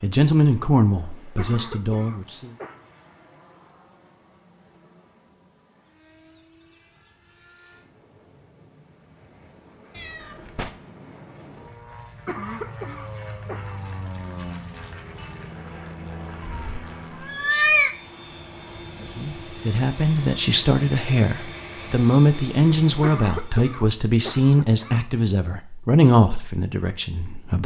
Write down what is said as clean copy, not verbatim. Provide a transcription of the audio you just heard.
A gentleman in Cornwall possessed a dog which seemed... It happened that she started a hare. The moment the engines were about, Tyke was to be seen as active as ever, running off in the direction of